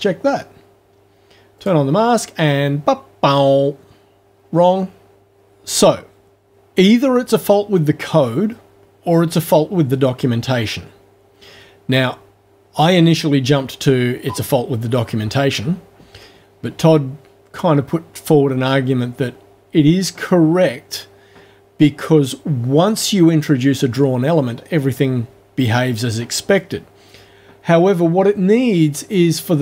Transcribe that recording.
check that. Turn on the mask and wrong. So either it's a fault with the code or it's a fault with the documentation. Now, I initially jumped to it's a fault with the documentation, but Todd kind of put forward an argument that it is correct because once you introduce a drawn element, everything behaves as expected. However, what it needs is for